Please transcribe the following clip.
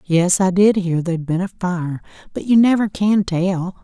Yes, I did hear there'd been a fire, but you never can tell.